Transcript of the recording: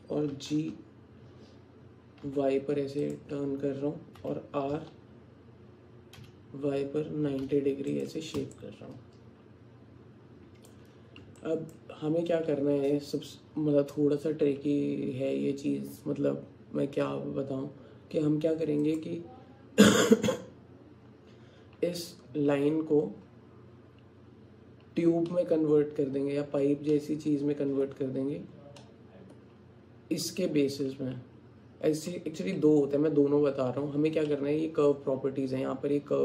और G Y पर ऐसे टर्न कर रहा हूँ और R Y पर 90 डिग्री ऐसे शेप कर रहा हूँ। अब हमें क्या करना है, सब मतलब थोड़ा सा ट्रिकी है ये चीज़, मतलब मैं क्या बताऊँ कि हम क्या करेंगे कि इस लाइन को ट्यूब में कन्वर्ट कर देंगे या पाइप जैसी चीज़ में कन्वर्ट कर देंगे इसके बेसिस में। ऐसे एक्चुअली दो होते हैं, मैं दोनों बता रहा हूँ। हमें क्या करना है, ये कर्व प्रॉपर्टीज़ हैं, यहाँ पर ये कर्व